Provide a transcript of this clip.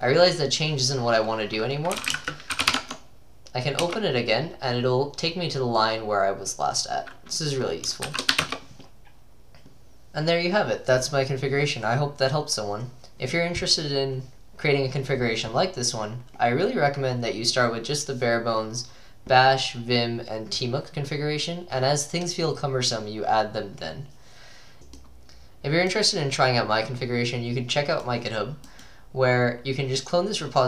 I realize that change isn't what I want to do anymore. I can open it again, and it'll take me to the line where I was last at. This is really useful. And there you have it. That's my configuration. I hope that helps someone. If you're interested in creating a configuration like this one, I really recommend that you start with just the bare bones bash, vim, and tmux configuration, and as things feel cumbersome, you add them then. If you're interested in trying out my configuration, you can check out my GitHub, where you can just clone this repository